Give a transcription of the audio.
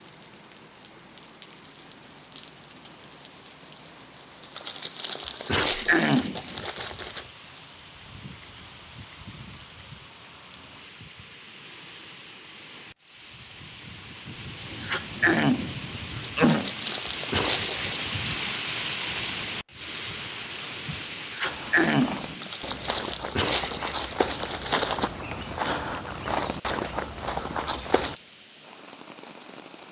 (no speech)